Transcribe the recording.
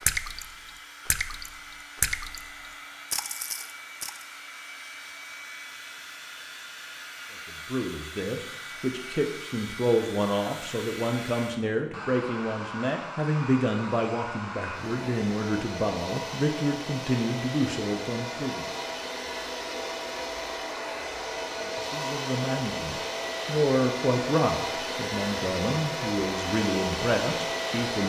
The brewer's bit, which kicks and throws one off so that one comes near to breaking one's neck. Having begun by walking backward in order to bow, Richard continued to do so from prudence. Of the manual, or quite right, said Montgomery, who was really impressed, chief